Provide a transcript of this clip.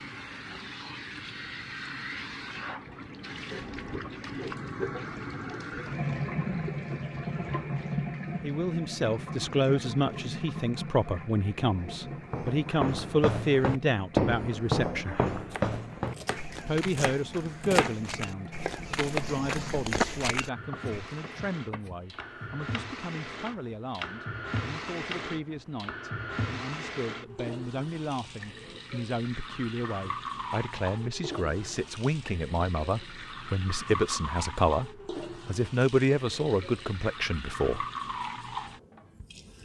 He will himself disclose as much as he thinks proper when he comes, but he comes full of fear and doubt about his reception. Toby heard a sort of gurgling sound, saw the driver's body sway back and forth in a trembling way, and was just becoming thoroughly alarmed when he thought of the previous night and understood that Ben was only laughing in his own peculiar way. I declare Mrs. Gray sits winking at my mother when Miss Ibbotson has a colour, as if nobody ever saw a good complexion before.